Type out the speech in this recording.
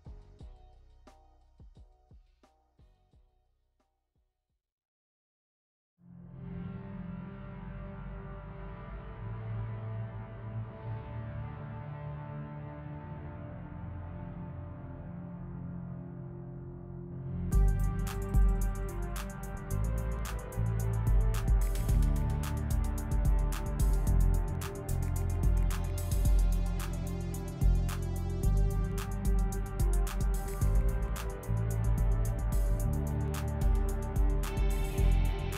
(no speech)